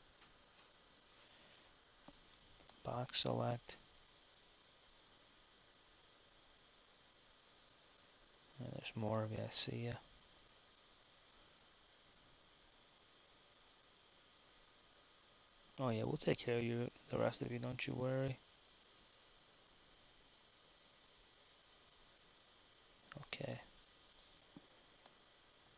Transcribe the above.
Box select. And there's more of you, I see ya. Oh yeah, we'll take care of you, the rest of you, don't you worry. Okay.